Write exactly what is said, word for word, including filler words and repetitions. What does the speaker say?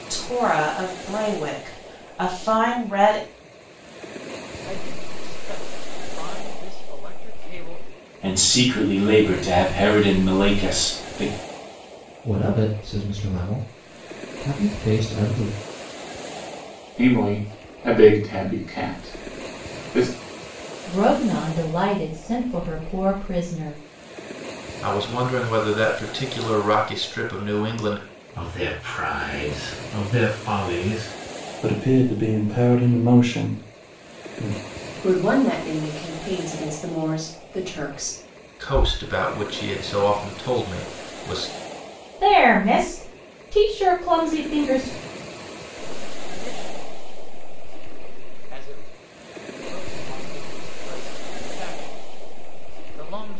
Torah of Braywick, a fine red... and secretly labored to have Herod and Malachus... What of it, says Mister Lamel. Tabby faced out of the... Namely, a big tabby cat. This... Grognon, delighted, sent for her poor prisoner. I was wondering whether that particular rocky strip of New England... Of their prides, of their follies... but appeared to be empowered into motion. Who had won that in the campaigns against the Moors, the Turks. Coast about which he had so often told me was... There, miss! Teach your clumsy fingers... The long